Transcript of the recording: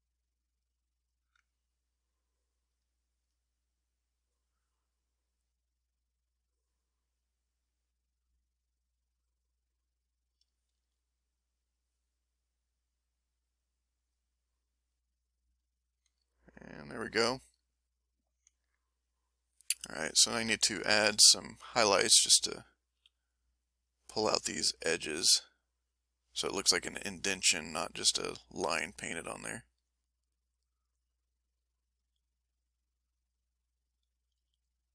And there we go. Alright, so I need to add some highlights just to pull out these edges so it looks like an indentation, not just a line painted on there.